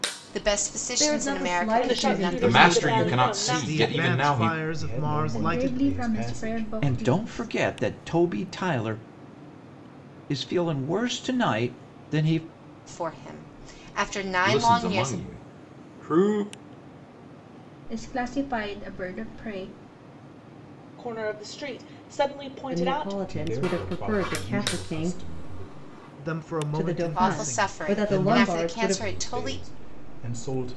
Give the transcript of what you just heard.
The best physicians in America can do nothing. The master you cannot see, yet even now fires of Mars lighted and don't forget that Toby Tyler is feeling worse tonight than he... For him. After 9 long years... True. Is classified a bird of prey. Corner of the street, suddenly pointed out... Neapolitans would have preferred the Catholic king them for a moment to the Dauphin, but that the Lombards after the cancer had totally... and sold